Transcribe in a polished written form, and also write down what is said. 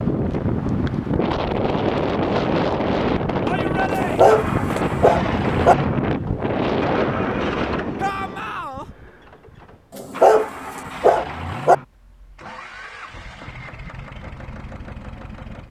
(no speech)